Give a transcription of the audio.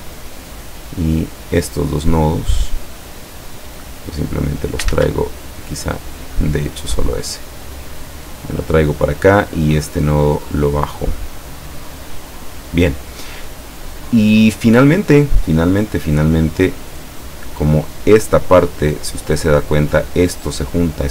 y estos dos nodos pues simplemente los traigo, quizá de hecho solo ese me lo traigo para acá y este nodo lo bajo. Bien, y finalmente como esta parte, si usted se da cuenta, esto se junta,